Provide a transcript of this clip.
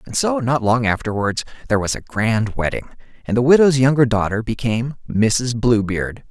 And so, not long afterwards, there was a grand wedding, and the widow's younger daughter became Mrs. Bluebeard.